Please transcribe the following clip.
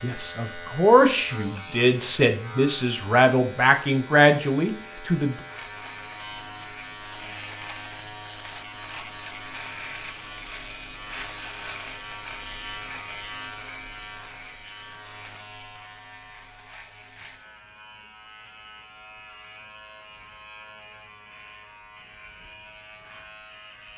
"Yes, of course you did," said Mrs. Rattle, backing gradually to the